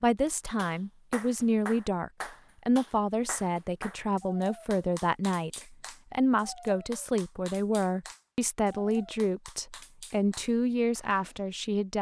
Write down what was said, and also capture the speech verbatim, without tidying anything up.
By this time, it was nearly dark, and the father said they could travel no further that night, and must go to sleep where they were. She steadily drooped, and two years after she had died,